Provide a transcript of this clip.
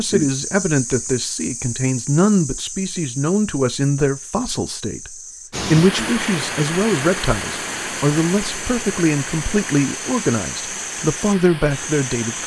it is evident that this sea contains none but species known to us in their fossil state, in which fishes as well as reptiles are the less perfectly and completely organized the farther back their date of